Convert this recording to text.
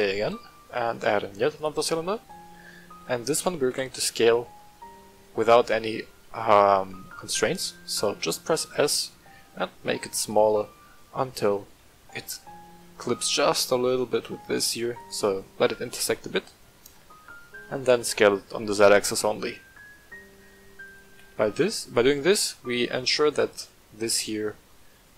again and add in yet another cylinder, and this one we're going to scale without any constraints, so just press S and make it smaller until it clips just a little bit with this here, so let it intersect a bit, and then scale it on the Z-axis only. By doing this, we ensure that this here